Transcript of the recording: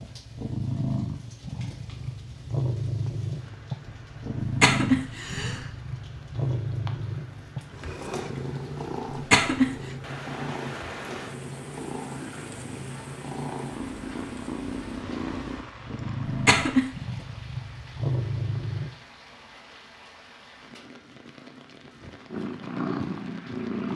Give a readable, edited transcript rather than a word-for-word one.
(no speech)